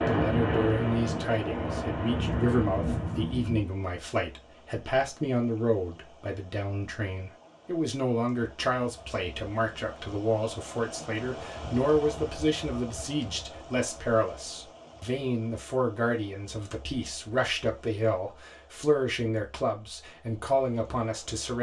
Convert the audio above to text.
The letter bearing these tidings had reached Rivermouth the evening of my flight, had passed me on the road by the down train. It was no longer child's play to march up to the walls of Fort Slater, nor was the position of the besieged less perilous. Vain the 4 guardians of the peace rushed up the hill, flourishing their clubs and calling upon us to surrender.